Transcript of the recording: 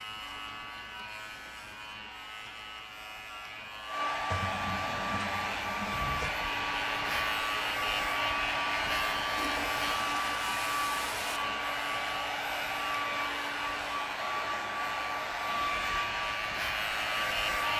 (no speech)